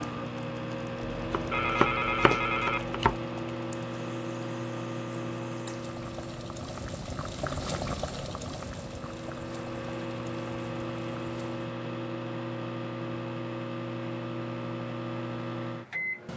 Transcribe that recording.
(no speech)